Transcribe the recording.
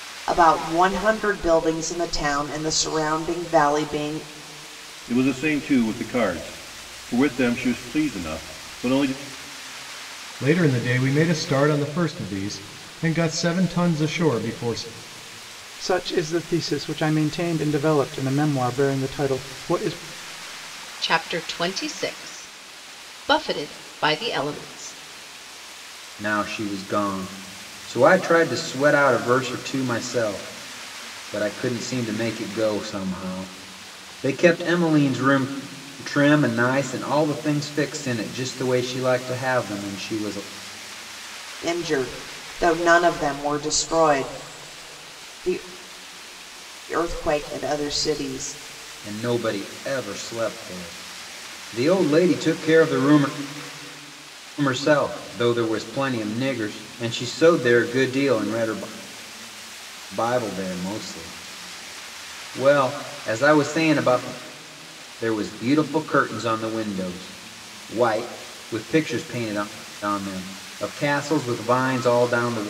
about 100 buildings in the town and the surrounding valley being... It was the same too with the cards, for with them she was pleased enough, but only... Later in the day we made a start on the first of these, and got 7 tons ashore before... Such is the thesis which I maintained and developed in a memoir bearing the title, What is... Chapter 26. Buffeted by the Elements. Now she was gone, so I tried to sweat out a verse or two myself, but I couldn't seem to make it go somehow. They kept Emmeline's room trim and nice and all the things fixed in it just the way she liked to have them when she was injured, though none of them were destroyed. The earthquake in other cities. And nobody ever slept there. The old lady took care of the room herself, though there was plenty of niggers, and she sewed there a good deal and read her Bible there mostly. Well, as I was saying about them, there was beautiful curtains on the windows, white, with pictures painted on them, of castles with vines all down the